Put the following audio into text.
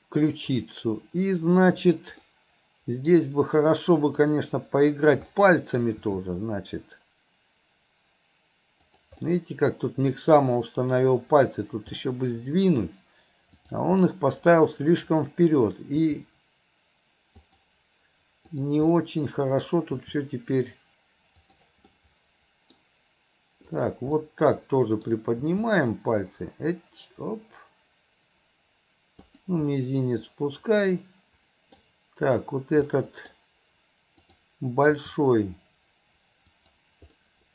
ключицу. И значит, здесь бы хорошо бы, конечно, поиграть пальцами тоже. Значит, видите, как тут Миксама установил пальцы. Тут еще бы сдвинуть. А он их поставил слишком вперед. И не очень хорошо тут все теперь. Так, вот так тоже приподнимаем пальцы. Оп. Ну, мизинец пускай. Так, вот этот большой